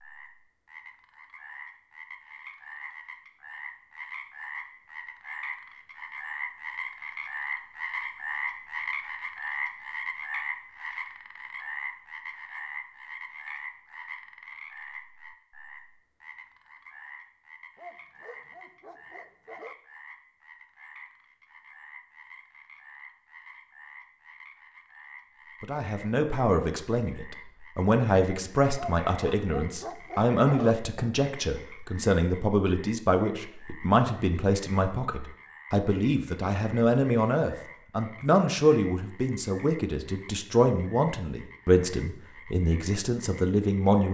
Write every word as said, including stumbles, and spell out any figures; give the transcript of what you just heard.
But I have no power of explaining it, and when I have expressed my utter ignorance, I am only left to conjecture concerning the probabilities by which it might have been placed in my pocket. I believe that I have no enemy on earth, and none surely would have been so wicked as to destroy me wantonly. For instance, in the existence of the living monument